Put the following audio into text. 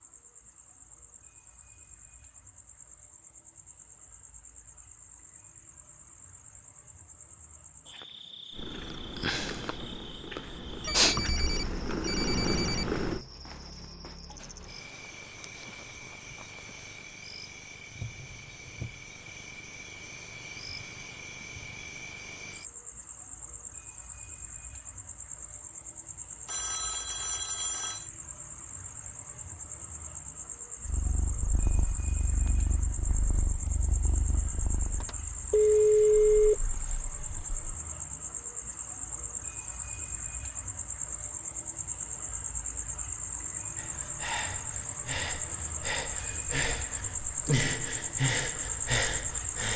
(no speech)